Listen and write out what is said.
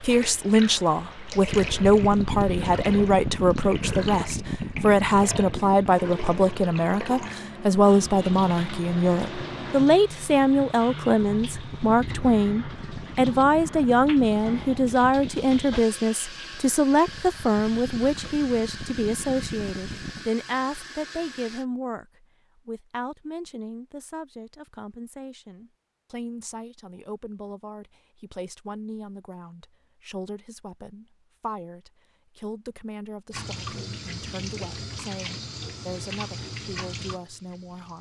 fierce lynch law, with which no one party had any right to reproach the rest, for it has been applied by the Republic in America, as well as by the monarchy in Europe. The late Samuel L. Clemens, Mark Twain, advised a young man who desired to enter business to select the firm with which he wished to be associated, then ask that they give him work, without mentioning the subject of compensation. Plain sight on the open boulevard, he placed one knee on the ground, shouldered his weapon, fired, killed the commander of the squadron, and turned away, saying, "There's another who will do us no more harm."